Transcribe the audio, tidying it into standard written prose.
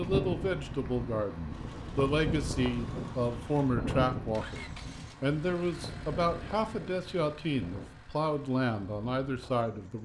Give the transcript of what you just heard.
The little vegetable garden, the legacy of former track walkers. And there was about half a desyatin of plowed land on either side of the